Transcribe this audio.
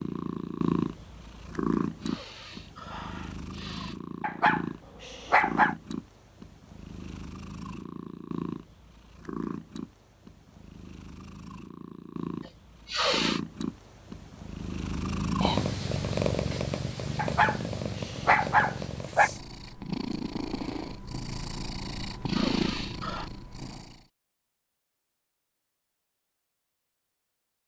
(no speech)